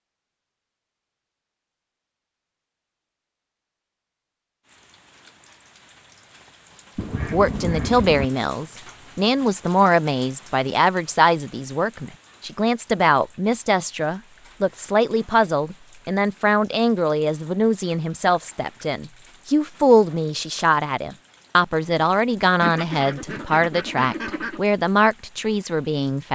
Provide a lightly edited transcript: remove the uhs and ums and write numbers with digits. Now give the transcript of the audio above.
Worked in the Tilbury mills. Nan was the more amazed by the average size of these workmen. She glanced about. Miss Destra looked slightly puzzled, and then frowned angrily as the Venusian himself stepped in. "You fooled me," she shot at him. Hoppers had already gone on ahead to the part of the tract where the marked trees were being